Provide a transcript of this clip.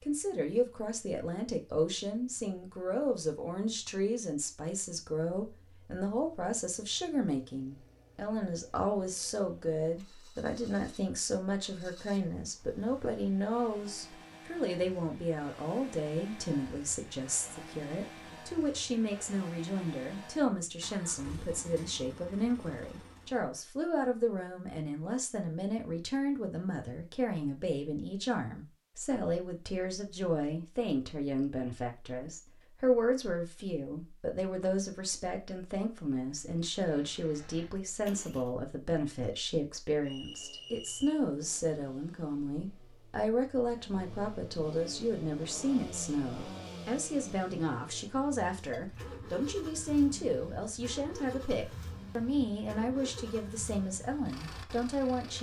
Consider you have crossed the Atlantic Ocean, seen groves of orange trees and spices grow, and the whole process of sugar making. Ellen is always so good that I did not think so much of her kindness, but nobody knows. Surely they won't be out all day, timidly suggests the curate, to which she makes no rejoinder, till Mr. Shenstone puts it in the shape of an inquiry. Charles flew out of the room, and in less than a minute returned with a mother carrying a babe in each arm. Sally, with tears of joy, thanked her young benefactress. Her words were few, but they were those of respect and thankfulness, and showed she was deeply sensible of the benefit she experienced. "It snows," said Ellen calmly. "I recollect my papa told us you had never seen it snow." As he is bounding off, she calls after, "Don't you be staying too, else you shan't have a pick." "For me, and I wish to give the same as Ellen. Don't I want